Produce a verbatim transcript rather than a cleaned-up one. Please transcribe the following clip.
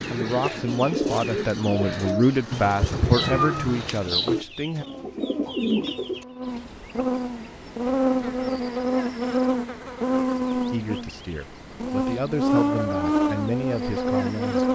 and the rocks in one spot at that moment were rooted fast for ever to each other, which thing eager to steer, but the others held them back, and many of his comrades